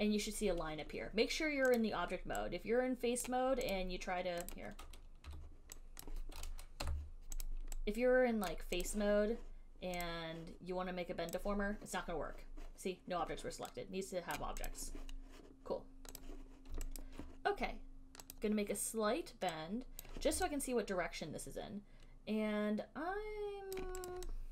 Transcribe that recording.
and you should see a line appear. Make sure you're in the object mode. If you're in face mode and you try to, here. If you're in like face mode and you want to make a bend deformer, it's not going to work. See, no objects were selected. It needs to have objects. Cool. Okay, gonna make a slight bend just so I can see what direction this is in. And